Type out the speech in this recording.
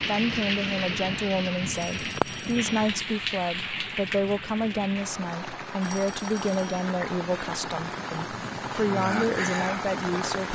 Then came to him a gentle woman and said: These knights be fled, but they will come again this night, and here to begin again their evil custom. For yonder is a knight that ye, Sir